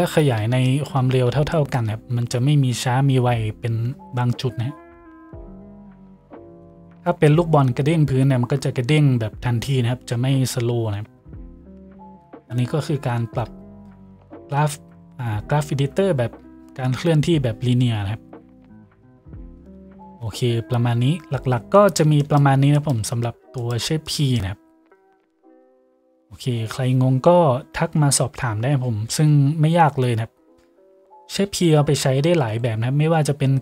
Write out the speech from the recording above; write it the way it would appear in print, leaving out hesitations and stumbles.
ถ้าขยายในความเร็วเท่ากันเนี่ยมันจะไม่มีช้ามีไวเป็นบางจุดนะถ้าเป็นลูกบอลกระเด้งพื้นเนี่ยมันก็จะกระเด้งแบบทันทีนะครับจะไม่สโลว์นะครับอันนี้ก็คือการปรับกราฟอิดิเตอร์แบบการเคลื่อนที่แบบลีเนียร์นะครับโอเคประมาณนี้หลักๆก็จะมีประมาณนี้นะผมสำหรับตัวเชฟพีนะครับโอเคใครงงก็ทักมาสอบถามได้ผมซึ่งไม่ยากเลยนะครับเชฟพีเอาไปใช้ได้หลายแบบนะครับไม่ว่าจะเป็น